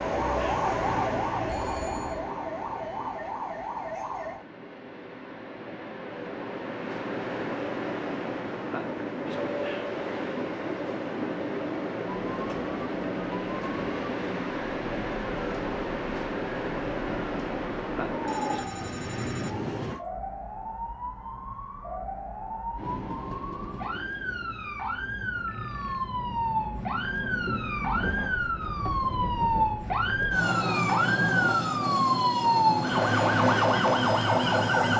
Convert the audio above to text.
(no speech)